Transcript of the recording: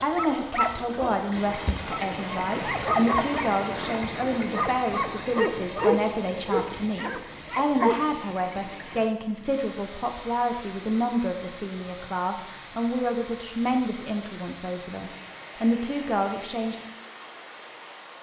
Eleanor had kept her word in reference to Ed and Wright, and the two girls exchanged only the barest civilities whenever they chanced to meet. Eleanor had, however, gained considerable popularity with a number of the senior class and wielded a tremendous influence over them, and the two girls exchanged